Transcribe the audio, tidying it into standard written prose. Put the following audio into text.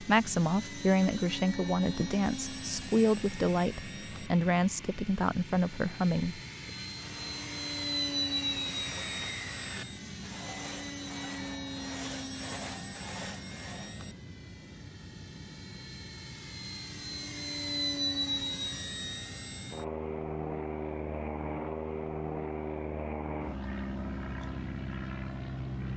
Maximov, hearing that Grushenka wanted to dance, squealed with delight and ran skipping about in front of her, humming.